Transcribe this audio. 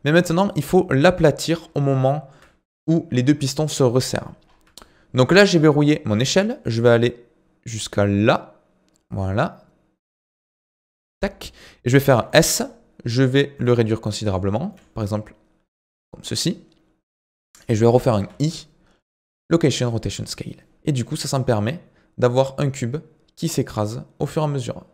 Mais maintenant, il faut l'aplatir au moment où les deux pistons se resserrent. Donc là, j'ai verrouillé mon échelle. Je vais aller jusqu'à là. Voilà. Tac. Et je vais faire S. Je vais le réduire considérablement. Par exemple, comme ceci. Et je vais refaire un I. Location, Rotation, Scale. Et du coup, ça me permet d'avoir un cube qui s'écrase au fur et à mesure.